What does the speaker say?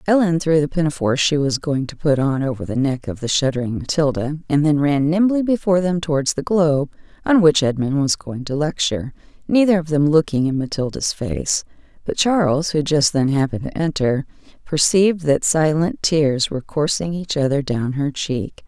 Ellen threw the pinafore she was going to put on over the neck of the shuddering Matilda, and then ran nimbly before them towards the globe on which Edmund was going to lecture, neither of them looking in Matilda's face. But Charles, who just then happened to enter, perceived that silent tears were coursing each other down her cheek.